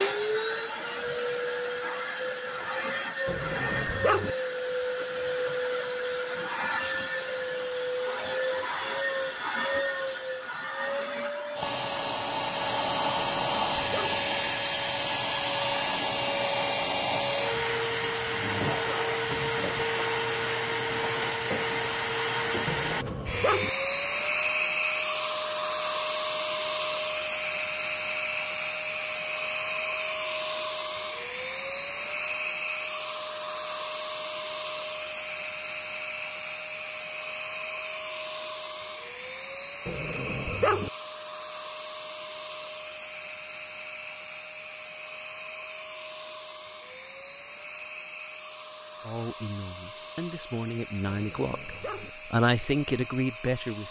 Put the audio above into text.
all enormous. And this morning at 9 o'clock, and I think it agreed better with